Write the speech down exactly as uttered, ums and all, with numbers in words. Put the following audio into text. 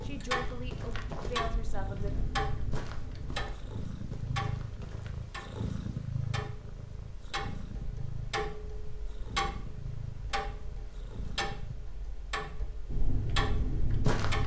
She joyfully availed herself of the